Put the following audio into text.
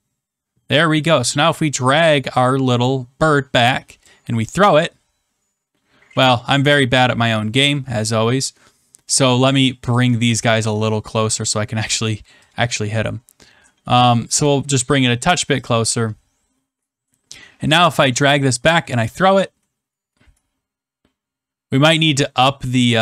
There we go. So now if we drag our little bird back and we throw it, well, I'm very bad at my own game, as always. So let me bring these guys a little closer so I can actually hit them. So we'll just bring it a touch bit closer. And now if I drag this back and I throw it, we might need to up the